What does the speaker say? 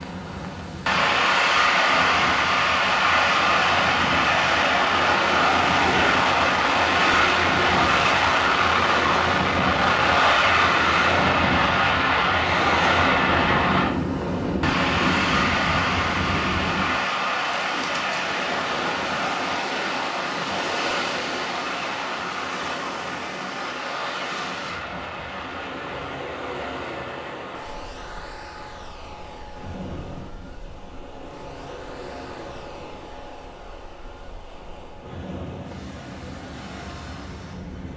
(no speech)